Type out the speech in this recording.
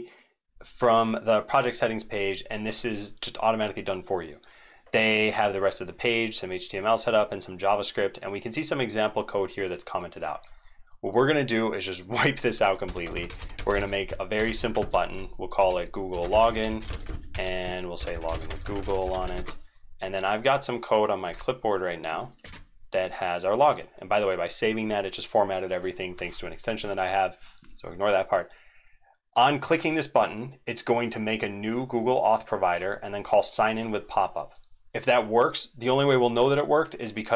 from the project settings page, and this is just automatically done for you. They have the rest of the page, some HTML setup and some JavaScript, and we can see some example code here that's commented out. What we're gonna do is just wipe this out completely. We're gonna make a very simple button. We'll call it Google Login, and we'll say Login with Google on it. And then I've got some code on my clipboard right now that has our login. And by the way, by saving that, it just formatted everything thanks to an extension that I have, so ignore that part. On clicking this button, it's going to make a new Google Auth provider and then call sign in with pop-up. If that works, the only way we'll know that it worked is because